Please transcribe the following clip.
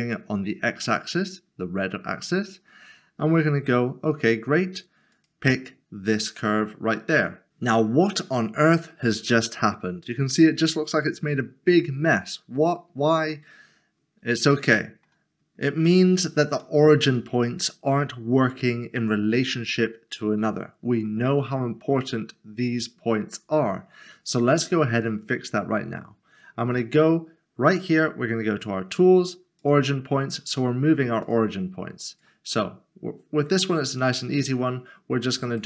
it on the x-axis, the red axis, and we're going to go, okay, great, pick this curve right there. Now, what on earth has just happened? You can see it just looks like it's made a big mess. What? Why? It's okay. It means that the origin points aren't working in relationship to another. We know how important these points are. So let's go ahead and fix that right now. I'm going to go right here. We're going to go to our tools, origin points. So we're moving our origin points. So with this one, it's a nice and easy one. We're just going to